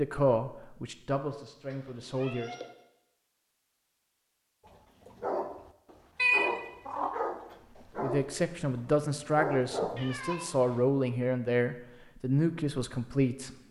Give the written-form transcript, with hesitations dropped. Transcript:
the core, which doubles the strength of the soldiers. With the exception of a dozen stragglers whom we still saw rolling here and there, the nucleus was complete.